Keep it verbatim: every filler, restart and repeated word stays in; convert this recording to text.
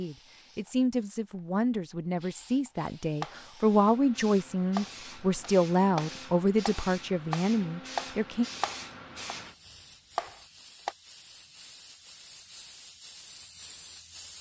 It seemed as if wonders would never cease that day, for while rejoicings were still loud over the departure of the enemy, there came